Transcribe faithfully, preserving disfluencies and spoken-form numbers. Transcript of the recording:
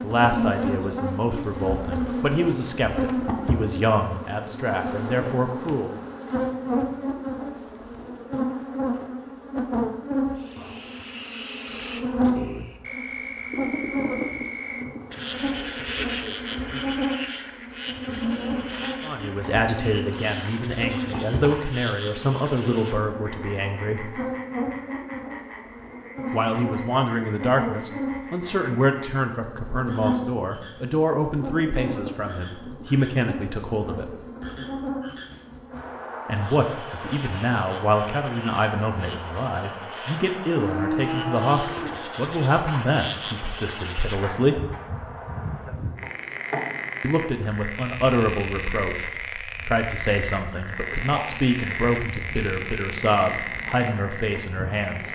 The last idea was the most revolting, but he was a skeptic. He was young, abstract, and therefore cruel. Anya was agitated again, even angry, as though a canary or some other little bird were to be angry. While he was wandering in the darkness, uncertain where to turn from Kapernaum's door, a door opened three paces from him. He mechanically took hold of it. And what if even now, while Katerina Ivanovna is alive, you get ill and are taken to the hospital? What will happen then? He persisted pitilessly. He looked at him with unutterable reproach, tried to say something, but could not speak and broke into bitter, bitter sobs, hiding her face in her hands.